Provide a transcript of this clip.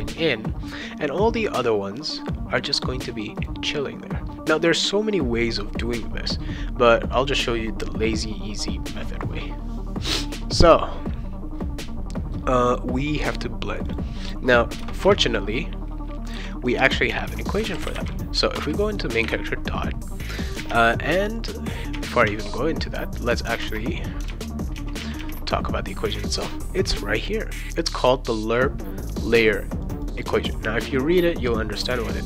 in, and all the other ones are just going to be chilling there. Now there's so many ways of doing this, but I'll just show you the lazy easy method way. So we have to blend. Now fortunately we actually have an equation for that. So if we go into main character dot, and before I even go into that, let's actually talk about the equation itself. It's right here. It's called the lerp layer equation. Now if you read it, you'll understand what it